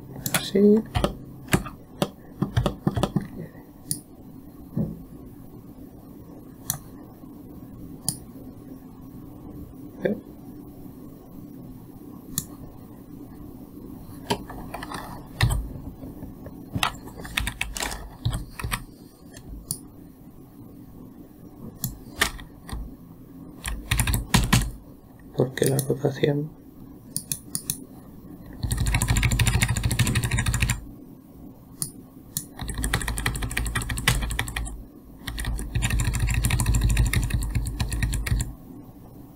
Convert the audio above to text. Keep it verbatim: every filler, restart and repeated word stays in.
See it? Okay. Porque la rotación